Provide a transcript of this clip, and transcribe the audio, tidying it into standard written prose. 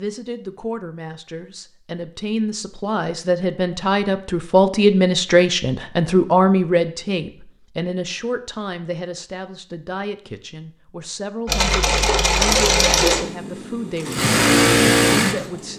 visited the quartermasters and obtained the supplies that had been tied up through faulty administration and through army red tape, and in a short time they had established a diet kitchen where several hundred men could have the food they wanted that would